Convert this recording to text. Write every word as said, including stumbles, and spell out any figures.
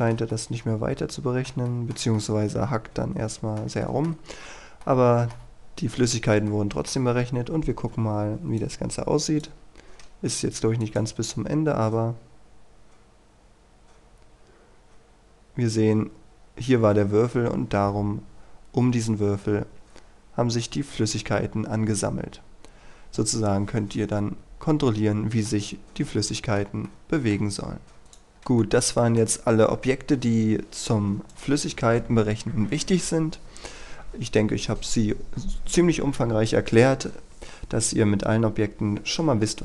scheint er das nicht mehr weiter zu berechnen, beziehungsweise hackt dann erstmal sehr rum. Aber die Flüssigkeiten wurden trotzdem berechnet und wir gucken mal, wie das Ganze aussieht. Ist jetzt, glaube ich, nicht ganz bis zum Ende, aber wir sehen, hier war der Würfel und darum, um diesen Würfel, haben sich die Flüssigkeiten angesammelt. Sozusagen könnt ihr dann kontrollieren, wie sich die Flüssigkeiten bewegen sollen. Gut, das waren jetzt alle Objekte, die zum Flüssigkeitenberechnen wichtig sind. Ich denke, ich habe sie ziemlich umfangreich erklärt, dass ihr mit allen Objekten schon mal wisst,